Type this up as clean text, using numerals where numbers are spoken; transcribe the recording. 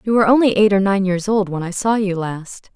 You were only 8 or 9 years old when I saw you last.